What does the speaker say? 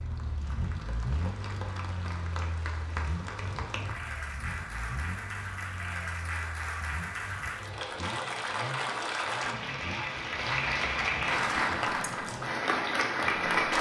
(no speech)